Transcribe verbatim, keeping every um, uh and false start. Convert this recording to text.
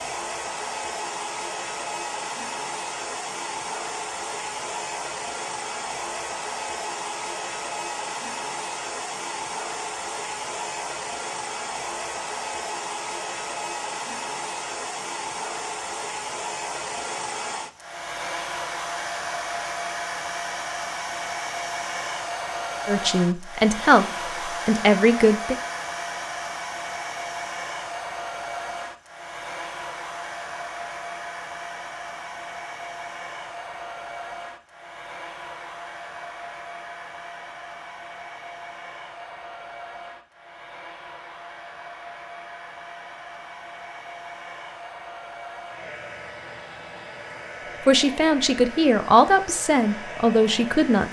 Virtue and health and every good thing. For she found she could hear all that was said, although she could not